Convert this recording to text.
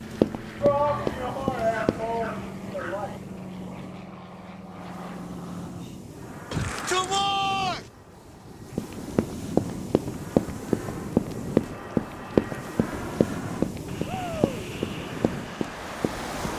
(no speech)